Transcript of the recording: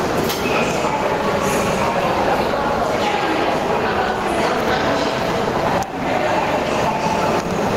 (no speech)